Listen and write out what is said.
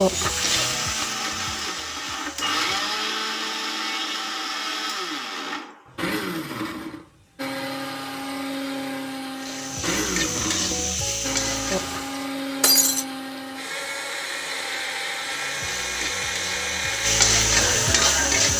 (no speech)